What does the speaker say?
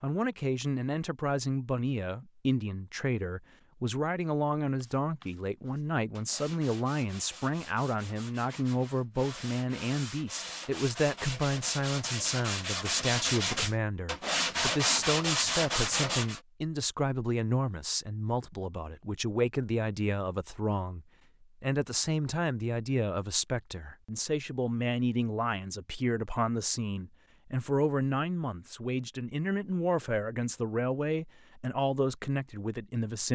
On one occasion, an enterprising Baniya, Indian trader, was riding along on his donkey late one night when suddenly a lion sprang out on him, knocking over both man and beast. It was that combined silence and sound of the statue of the commander, but this stony step had something indescribably enormous and multiple about it, which awakened the idea of a throng, and at the same time the idea of a specter. Insatiable man-eating lions appeared upon the scene, and for over 9 months waged an intermittent warfare against the railway and all those connected with it in the vicinity.